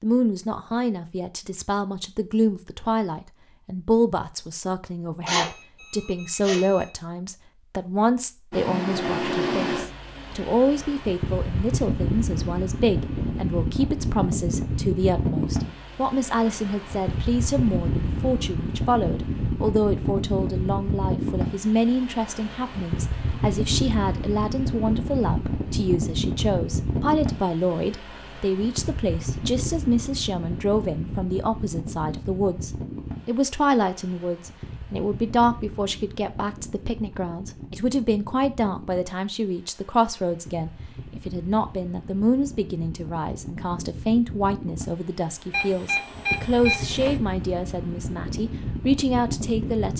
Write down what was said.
The moon was not high enough yet to dispel much of the gloom of the twilight, and bull-bats were circling overhead, dipping so low at times that once they almost brushed her face. To always be faithful in little things as well as big, and will keep its promises to the utmost. What Miss Allison had said pleased her more than the fortune which followed, although it foretold a long life full of his many interesting happenings, as if she had Aladdin's wonderful lamp to use as she chose. Piloted by Lloyd, they reached the place just as Mrs. Sherman drove in from the opposite side of the woods. It was twilight in the woods, and it would be dark before she could get back to the picnic grounds. It would have been quite dark by the time she reached the crossroads again, if it had not been that the moon was beginning to rise and cast a faint whiteness over the dusky fields. "Close shave, my dear," said Miss Mattie, reaching out to take the letter